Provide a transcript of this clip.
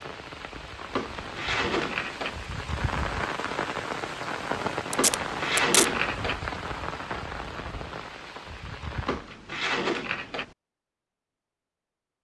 (no speech)